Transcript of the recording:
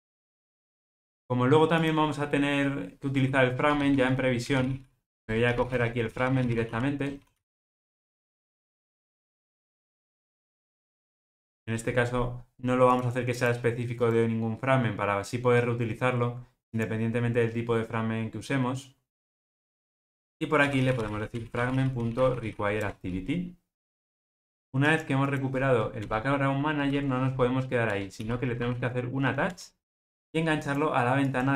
Como luego también vamos a tener que utilizar el fragment ya en previsión, me voy a coger aquí el fragment directamente. En este caso no lo vamos a hacer que sea específico de ningún fragment para así poder reutilizarlo independientemente del tipo de fragment que usemos. Y por aquí le podemos decir fragment.requireActivity. Una vez que hemos recuperado el Background Manager no nos podemos quedar ahí, sino que le tenemos que hacer un attach y engancharlo a la ventana